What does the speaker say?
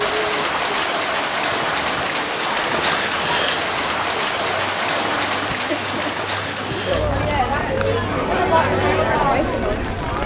Yeah,